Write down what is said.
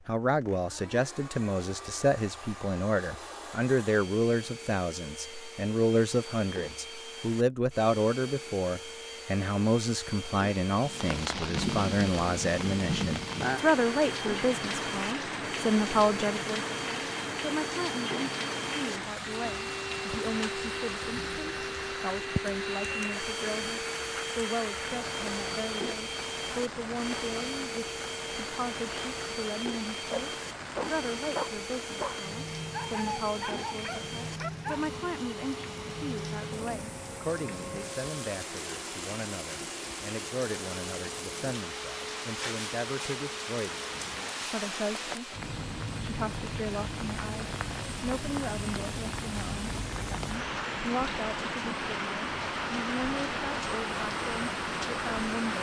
how Raguel suggested to Moses to set his people in order, under their rulers of thousands and rulers of hundreds, who lived without order before, and how Moses complied in all things with his father-in-law's admonition. It's rather late for a business call, said him apologetically. But my client was anxious to see without delay. The only two citizens, not with the frank liking of the girl so well expressed in that very day, but with the warm feeling which could cause her cheeks to redden in his face. It's rather late for a business call, said him apologetically. But my client was anxious to see without delay. Accordingly, they sent ambassadors to one another, and exhorted one another to defend themselves, and to endeavor to destroy them. Mother says so. She tossed a tear lost in her eyes, and opening the oven door, resting her arms for a second, and walked out into the studio, using only a stout old bathroom that found window